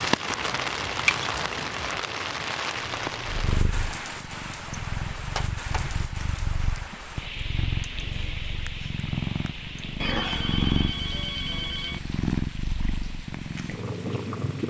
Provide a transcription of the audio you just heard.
(no speech)